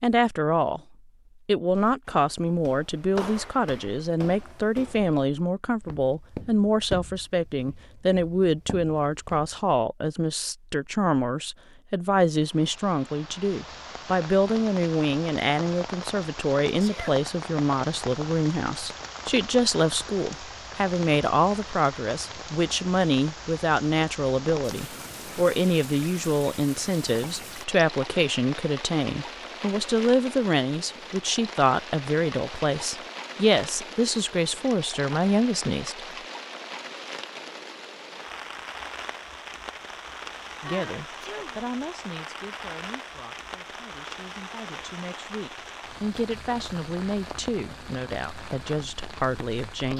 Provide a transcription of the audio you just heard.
And after all, it will not cost me more to build these cottages and make 30 families more comfortable and more self-respecting than it would to enlarge Cross Hall, as Mr. Chalmers advises me strongly to do, by building a new wing and adding a conservatory in the place of your modest little greenhouse. She had just left school, having made all the progress which money without natural ability, or any of the usual incentives to application, could attain, and was to live at the Rennies, which she thought a very dull place. Yes, this is Grace Forrester, my youngest niece. Together, but I must needs give her a new frock for a party she is invited to next week, and get it fashionably made too, no doubt, had judged hardly of Jane.